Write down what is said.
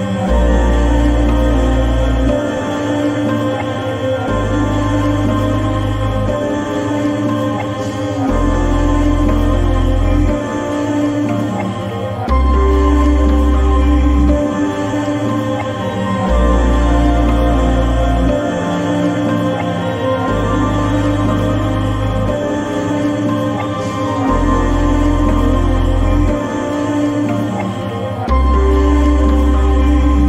(no speech)